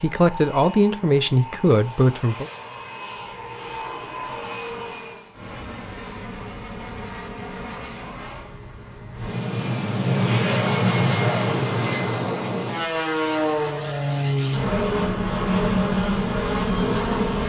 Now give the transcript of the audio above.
He collected all the information he could, both from